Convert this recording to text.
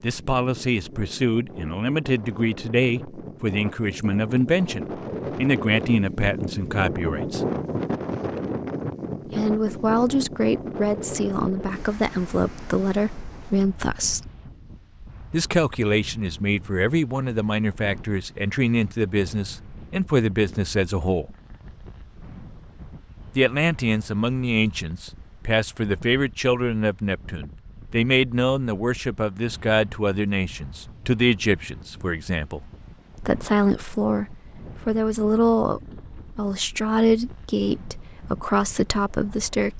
This policy is pursued in a limited degree today for the encouragement of invention and the granting of patents and copyrights. And with Wilder's great red seal on the back of the envelope, the letter ran thus. This calculation is made for every one of the minor factors entering into the business and for the business as a whole. The Atlanteans among the ancients passed for the favorite children of Neptune. They made known the worship of this god to other nations, to the Egyptians, for example. That silent floor, for there was a little balustrade gate across the top of the staircase.